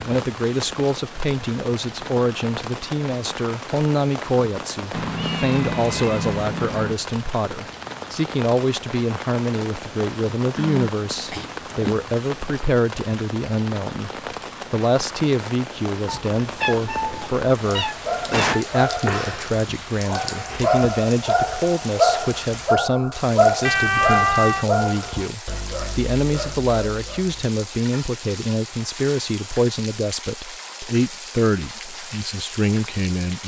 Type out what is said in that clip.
One of the greatest schools of painting owes its origin to the tea master Honnami Koyatsu, famed also as a lacquer artist and potter. Seeking always to be in harmony with the great rhythm of the universe, they were ever prepared to enter the unknown. The last tea of Rikiu will stand forth forever as the acme of tragic grandeur, taking advantage of the coldness which had for some time existed between the Taiko and Rikiu. The enemies of the latter accused him of being implicated in a conspiracy to poison the despot. 8:30. Mrs. Stringer came in